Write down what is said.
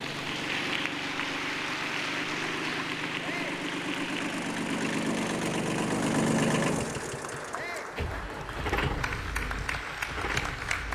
(no speech)